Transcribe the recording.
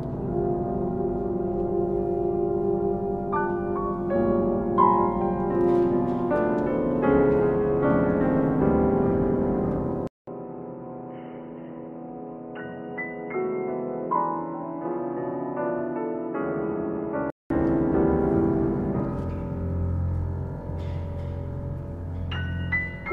(no speech)